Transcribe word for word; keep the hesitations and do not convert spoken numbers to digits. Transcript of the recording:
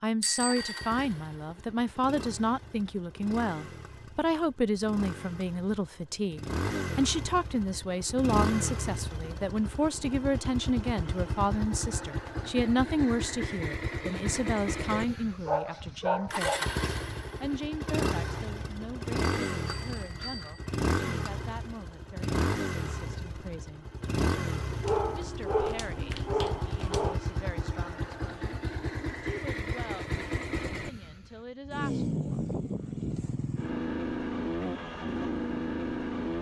I am sorry to find, my love, that my father does not think you looking well, but I hope it is only from being a little fatigued. And she talked in this way so long and successfully that when forced to give her attention again to her father and sister, she had nothing worse to hear than Isabella's kind inquiry after Jane Fairfax. And Jane Fairfax, though no great feeling of her in general, was at that moment very much to insist in praising. Mister Parody, said he in a voice of very strong displeasure, do as well in his opinion till it is asked for.